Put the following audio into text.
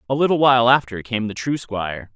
A little while after came the true squire.